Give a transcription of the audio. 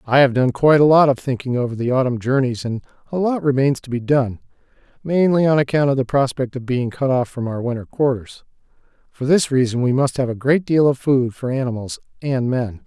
I have done quite a lot of thinking over the autumn journeys, and a lot remains to be done, mainly on account of the prospect of being cut off from our winter quarters. For this reason, we must have a great deal of food for animals and men.